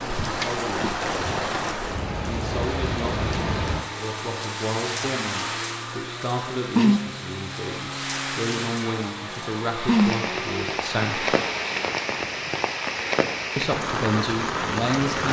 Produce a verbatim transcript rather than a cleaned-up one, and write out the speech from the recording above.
The song is not accurate. There are flocks of wild hornbills which started at the entrance of the enclosures, rose on wing and took a rapid flight towards the south. This octogenji remains